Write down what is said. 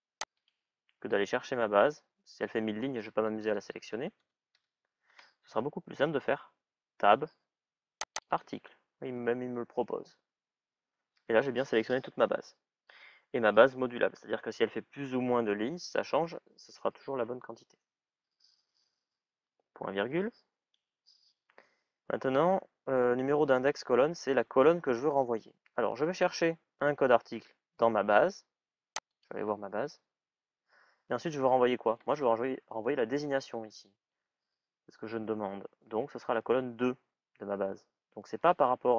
que d'aller chercher ma base. Si elle fait 1000 lignes, je ne vais pas m'amuser à la sélectionner. Ce sera beaucoup plus simple de faire Tab, Article. Même il me le propose. Et là, j'ai bien sélectionné toute ma base. Et ma base modulable, c'est-à-dire que si elle fait plus ou moins de lignes, si ça change, ce sera toujours la bonne quantité. Point virgule. Maintenant, numéro d'index colonne, c'est la colonne que je veux renvoyer. Alors, je vais chercher un code article dans ma base. Je vais aller voir ma base. Et ensuite, je veux renvoyer quoi? Moi, je veux renvoyer la désignation ici. C'est ce que je demande. Donc, ce sera la colonne 2 de ma base. Donc, c'est pas par rapport